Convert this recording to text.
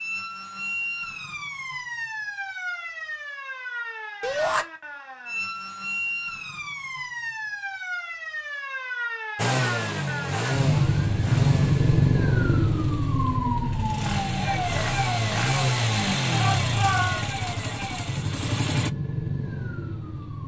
(no speech)